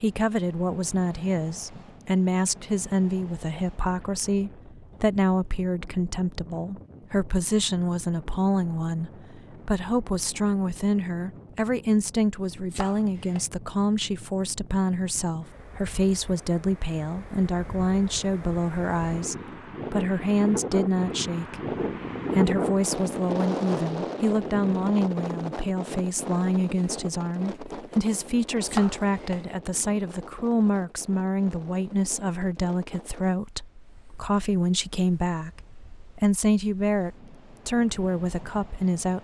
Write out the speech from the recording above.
He coveted what was not his, and masked his envy with a hypocrisy that now appeared contemptible. Her position was an appalling one, but hope was strong within her. Every instinct was rebelling against the calm she forced upon herself. Her face was deadly pale, and dark lines showed below her eyes, but her hands did not shake, and her voice was low and even. He looked down longingly on the pale face lying against his arm, and his features contracted at the sight of the cruel marks marring the whiteness of her delicate throat. Coffee when she came back, and Saint Hubert turned to her with a cup in his outstretched